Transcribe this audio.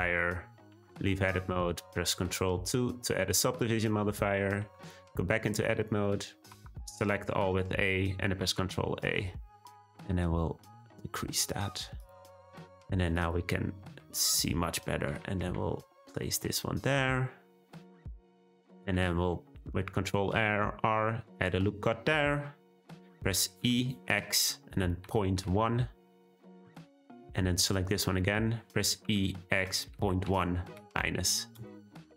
modifier, leave edit mode, press Ctrl 2 to add a subdivision modifier, go back into edit mode, select all with A, and then press Ctrl A. And then we'll decrease that. And then now we can see much better. And then we'll place this one there. And then we'll, with Ctrl R, add a loop cut there. Press E, X, and then 0.1. And then select this one again. Press E, X, 0.1 minus.